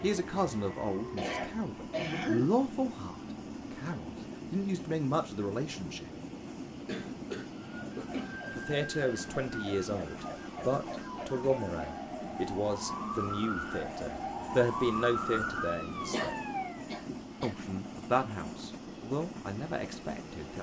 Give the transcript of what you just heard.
He is a cousin of old Mrs. Calvin. Lawful heart. Carols didn't used to make much of the relationship. The theatre was 20 years old, but to Romeray it was the new theatre. There had been no theatre there in Spain. Function of that house, although I never expected to